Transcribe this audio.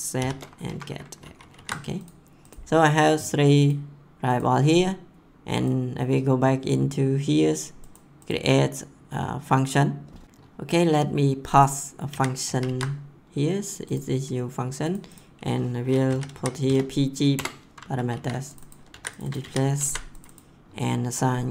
set and get. Okay, so I have 3 variables here, and I will go back into here, create a function. Okay, let me pass a function here. It is new function, and I will put here pg parameters and replace and assign